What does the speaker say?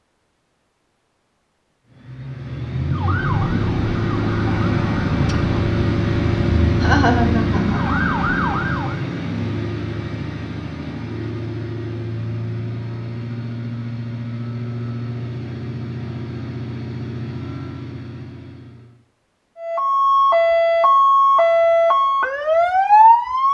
(no speech)